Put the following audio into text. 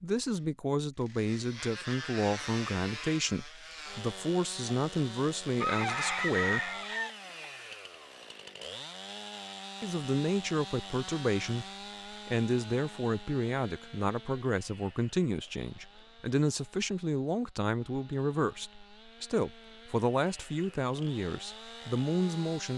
This is because it obeys a different law from gravitation. The force is not inversely as the square. It is of the nature of a perturbation and is therefore a periodic, not a progressive or continuous change, and in a sufficiently long time it will be reversed. Still, for the last few thousand years, the moon's motion